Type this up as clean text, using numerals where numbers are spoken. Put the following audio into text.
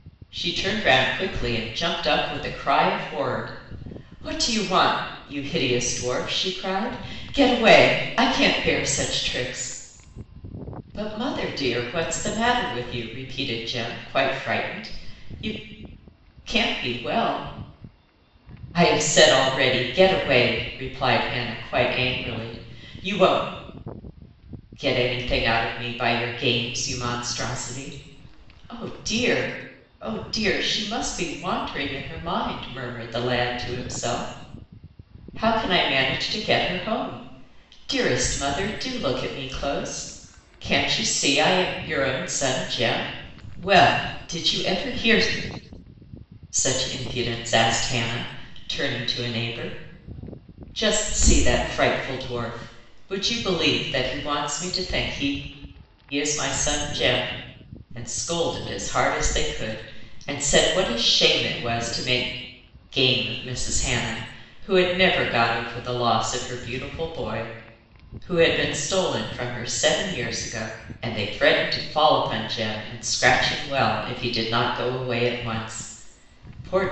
She turned round quickly and jumped up with a cry of horror. "What do you want, you hideous dwarf?" she cried. "Get away! I can't bear such tricks." "But, mother dear, what's the matter with you?" repeated Jem, quite frightened. "You can't be well." "I have said already, get away," replied Hannah quite angrily. "You won't get anything out of me by your games, you monstrosity." "Oh dear, she must be wandering in her mind," murmured the lad to himself. "How can I manage to get her home? Dearest mother, do look at me close. Can't you see I am your own son Jem?" "Well, did you ever hear such impudence?" asked Hannah, turning to a neighbor. "Just see that frightful dwarf. Would you believe that he wants me to think he is my son Jem?" And scolded as hard as they could, and said what a shame it was to make game of Mrs. Hannah, who had never got over the loss of her beautiful boy, who had been stolen from her 7 years ago, and they threatened to fall upon Jem and scratch him well if he did not go away at once. Poor